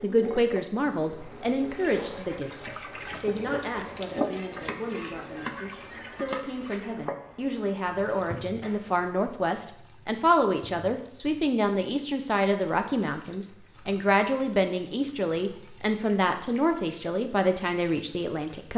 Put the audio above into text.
The good Quakers marveled and encouraged the gift. They did not ask whether a man or woman brought the message, so it came from heaven, usually have their origin in the far northwest, and follow each other, sweeping down the eastern side of the Rocky Mountains, and gradually bending easterly, and from that to northeasterly by the time they reach the Atlantic coast.